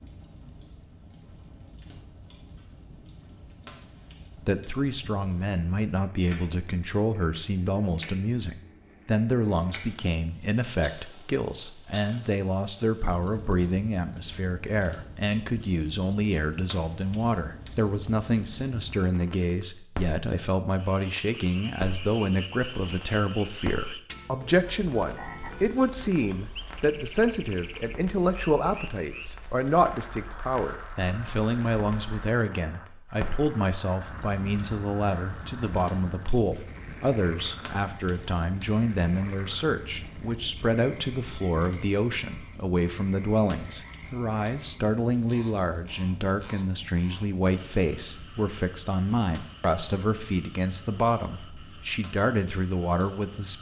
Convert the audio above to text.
That 3 strong men might not be able to control her seemed almost amusing. Then their lungs became, in effect, gills, and they lost their power of breathing atmospheric air, and could use only air dissolved in water. There was nothing sinister in the gaze, yet I felt my body shaking as though in the grip of a terrible fear. Objection 1. It would seem that the sensitive and intellectual appetites are not distinct power. Then, filling my lungs with air again, I pulled myself by means of the ladder to the bottom of the pool. Others, after a time, joined them in their search, which spread out to the floor of the ocean, away from the dwellings. Her eyes, startlingly large and dark in the strangely white face, were fixed on mine, thrust of her feet against the bottom. She darted through the water with the